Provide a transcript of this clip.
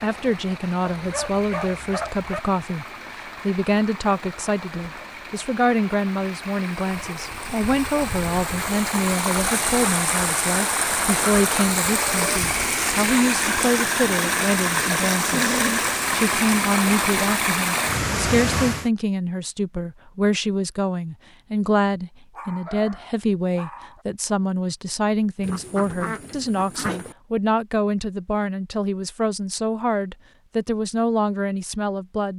After Jake and Otto had swallowed their first cup of coffee, they began to talk excitedly, disregarding grandmother's warning glances. I went over all that Antonio had ever told me about his life before he came to this country, how he used to play the fiddle at weddings and dances. She came on meekly after him, scarcely thinking in her stupor where she was going, and glad, in a dead, heavy way, that someone was deciding things for her. Mrs. Oxley would not go into the barn until he was frozen so hard that there was no longer any smell of blood.